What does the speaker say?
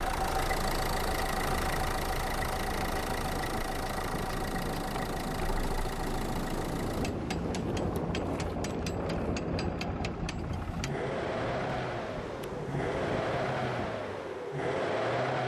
(no speech)